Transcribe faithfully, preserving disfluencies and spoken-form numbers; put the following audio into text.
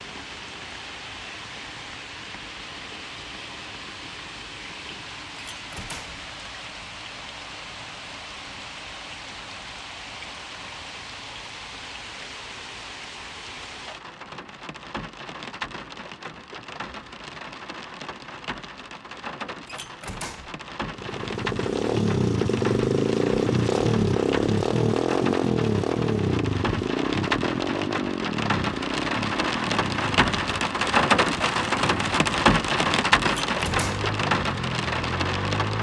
(no speech)